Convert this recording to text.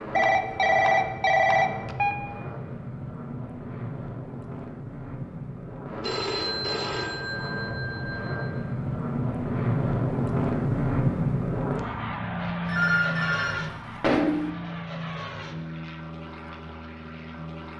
(no speech)